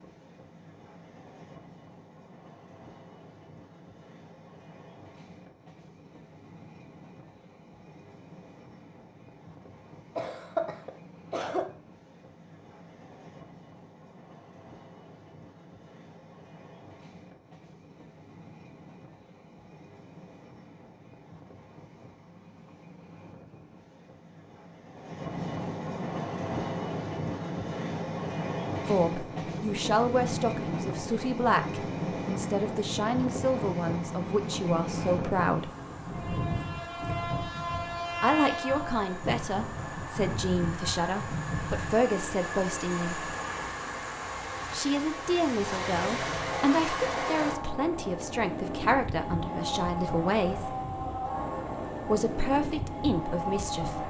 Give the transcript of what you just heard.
You shall wear stockings of sooty black instead of the shining silver ones of which you are so proud. I like your kind better, said Jean with a shudder, but Fergus said boastingly, She is a dear little girl, and I think there is plenty of strength of character under her shy little ways. Was a perfect imp of mischief,